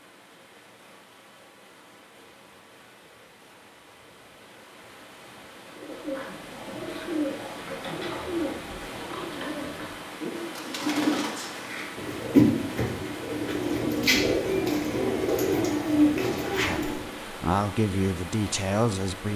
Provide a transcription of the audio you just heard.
I'll give you the details as brief